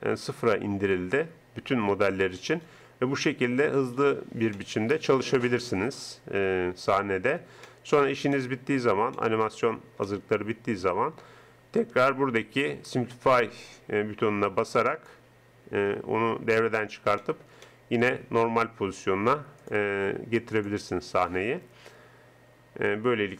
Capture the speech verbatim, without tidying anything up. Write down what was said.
e, sıfıra indirildi bütün modeller için. Ve bu şekilde hızlı bir biçimde çalışabilirsiniz e, sahnede. Sonra işiniz bittiği zaman, animasyon hazırlıkları bittiği zaman tekrar buradaki Simplify e, butonuna basarak e, onu devreden çıkartıp yine normal pozisyonuna e, getirebilirsiniz sahneyi. E, böylelikle